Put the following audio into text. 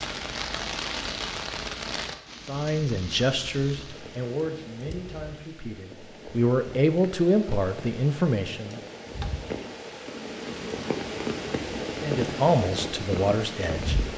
Signs and gestures and words many times repeated, we were able to impart the information and it almost to the water's edge.